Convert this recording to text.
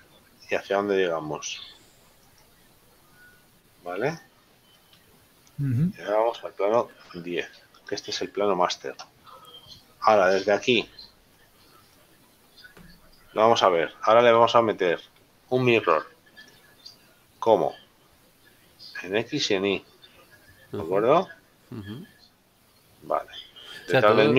y hacia dónde llegamos. ¿Vale? Llegamos al plano 10, que este es el plano máster. Ahora, desde aquí, lo vamos a ver. Ahora le vamos a meter un mirror. ¿Cómo? En X y en Y. ¿De acuerdo? Vale. O sea,